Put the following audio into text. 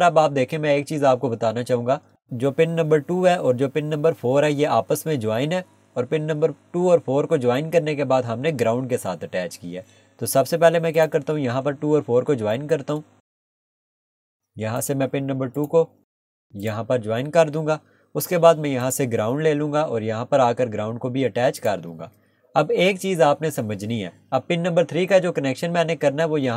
अब आप देखें, मैं एक चीज़ आपको बताना चाहूँगा, जो पिन नंबर 2 है और जो पिन नंबर 4 है ये आपस में ज्वाइन है और पिन नंबर 2 और 4 को ज्वाइन करने के बाद हमने ग्राउंड के साथ अटैच किया। तो सबसे पहले मैं क्या करता हूँ, यहाँ पर 2 और 4 को ज्वाइन करता हूँ। यहाँ से मैं पिन नंबर 2 को यहाँ पर ज्वाइन कर दूंगा। उसके बाद मैं यहाँ से ग्राउंड ले लूँगा और यहाँ पर आकर ग्राउंड को भी अटैच कर दूंगा। अब एक चीज़ आपने समझनी है, अब पिन नंबर 3 का जो कनेक्शन मैंने करना है वो यहाँ